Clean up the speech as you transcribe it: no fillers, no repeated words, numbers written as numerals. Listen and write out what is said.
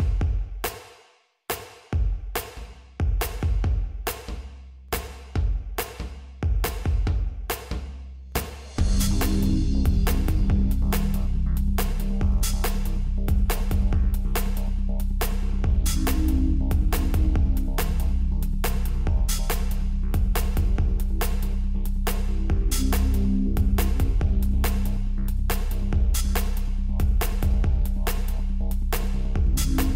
(no speech)